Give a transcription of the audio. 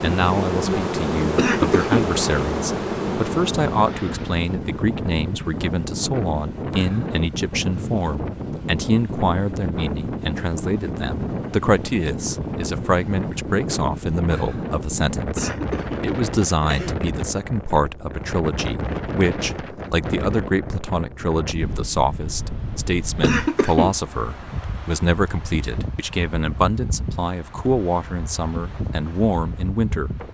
And now I will speak to you of their adversaries. But first I ought to explain that the Greek names were given to Solon in an Egyptian form, and he inquired their meaning and translated them. The Critias is a fragment which breaks off in the middle of a sentence. It was designed to be the second part of a trilogy, which, like the other great Platonic trilogy of the sophist, statesman, philosopher, was never completed, which gave an abundant supply of cool water in summer and warm in winter.